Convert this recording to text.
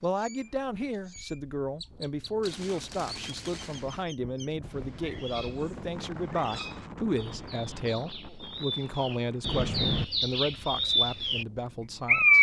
"Well, I get down here," said the girl, and before his mule stopped, she slid from behind him and made for the gate without a word of thanks or goodbye. "Who is?" asked Hale, looking calmly at his questioner, and the red fox lapped into baffled silence.